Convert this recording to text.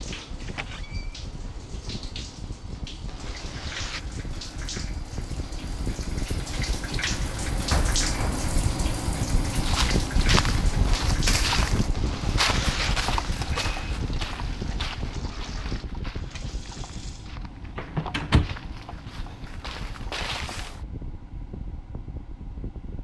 (no speech)